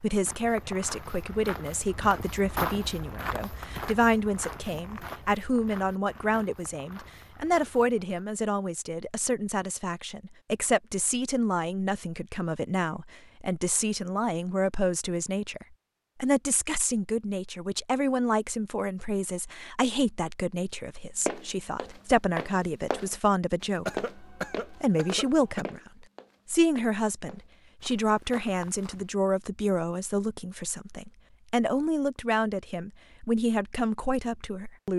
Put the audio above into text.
With his characteristic quick-wittedness, he caught the drift of each innuendo, divined whence it came, at whom and on what ground it was aimed, and that afforded him, as it always did, a certain satisfaction. Except deceit and lying, nothing could come of it now, and deceit and lying were opposed to his nature. And that disgusting good nature which everyone likes him for and praises, I hate that good nature of his, she thought. Stepan Arkadyevitch was fond of a joke, and maybe she will come round. Seeing her husband, she dropped her hands into the drawer of the bureau as though looking for something, and only looked round at him when he had come quite up to her.